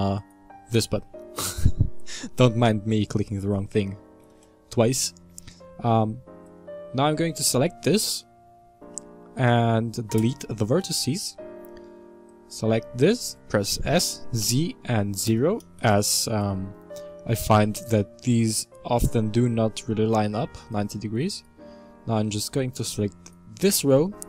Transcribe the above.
this button. Don't mind me clicking the wrong thing twice. Now I'm going to select this and delete the vertices. Select this, press S, Z and 0, as I find that these often do not really line up 90 degrees. Now I'm just going to select this row